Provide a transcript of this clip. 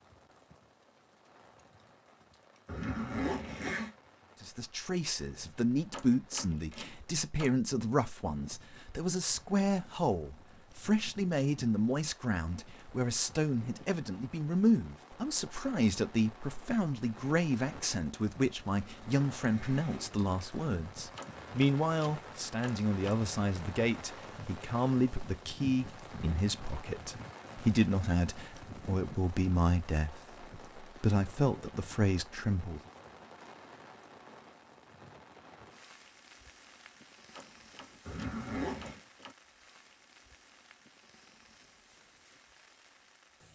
The traces of the neat boots and the disappearance of the rough ones, there was a square hole, freshly made in the moist ground, where a stone had evidently been removed. I was surprised at the profoundly grave accent with which my young friend pronounced the last words. Meanwhile, standing on the other side of the gate, he calmly put the key in his pocket. He did not add, "or it will be my death," but I felt that the phrase trembled.